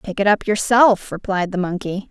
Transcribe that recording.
"Pick it up yourself," replied the monkey.